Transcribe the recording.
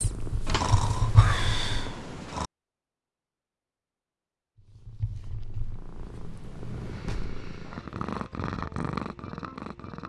(no speech)